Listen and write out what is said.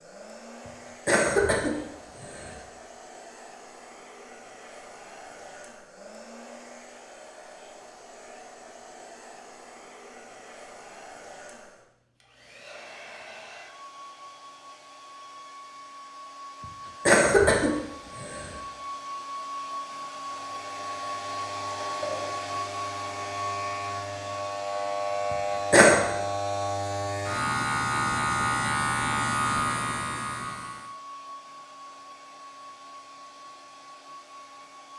(no speech)